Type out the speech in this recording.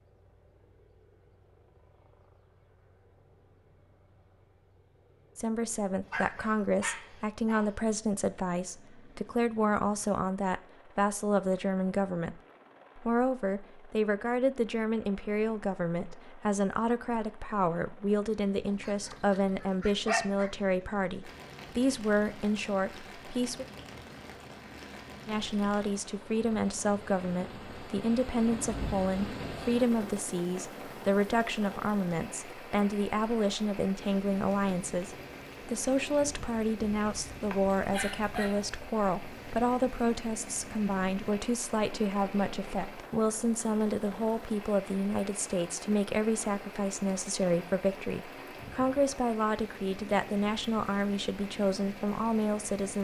December 7th, that Congress, acting on the President's advice, declared war also on that vassal of the German government. Moreover, they regarded the German imperial government as an autocratic power wielded in the interest of an ambitious military party. These were, in short, peace with nationalities to freedom and self-government, the independence of Poland, freedom of the seas, the reduction of armaments, and the abolition of entangling alliances. The Socialist Party denounced the war as a capitalist quarrel, but all the protests combined were too slight to have much effect. Wilson summoned the whole people of the United States to make every sacrifice necessary for victory. Congress by law decreed that the national army should be chosen from all male citizens